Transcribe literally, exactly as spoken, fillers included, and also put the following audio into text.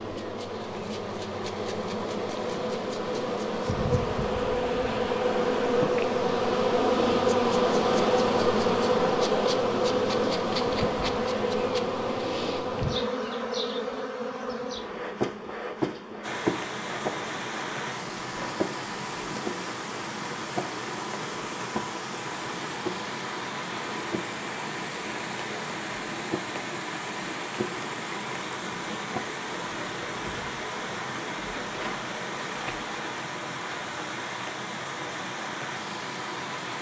(no speech)